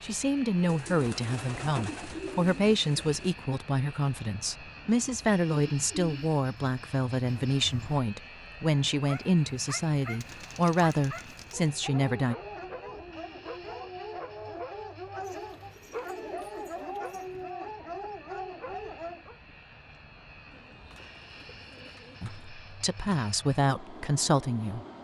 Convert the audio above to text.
She seemed in no hurry to have them come, for her patience was equaled by her confidence. Mrs. van der Luyden still wore black velvet and Venetian point when she went into society, or rather, since she never died. To pass without consulting you.